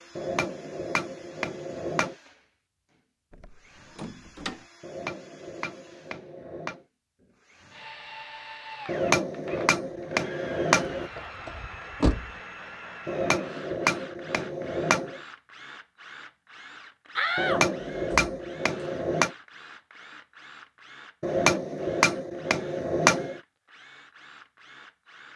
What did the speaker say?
(no speech)